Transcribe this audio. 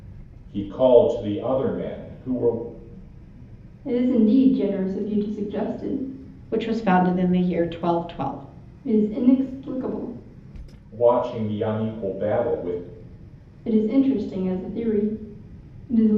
He called to the other men who were... It is indeed generous of you to suggest it. Which was founded in the year 1212. It is inexplicable. Watching the unequal battle with... It is interesting as a theory. It is